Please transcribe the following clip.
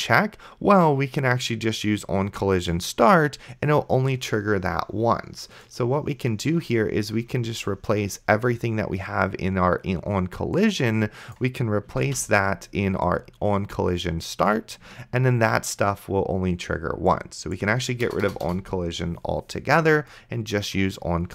check? Well, we can actually just use on collision start and it'll only trigger that once. So what we can do here is we can just replace everything that we have in our on collision. We can replace that in our on collision start, and then that stuff will only trigger once. So we can actually get rid of on collision altogether and just use on